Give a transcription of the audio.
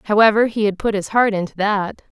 However, he had put his heart into that.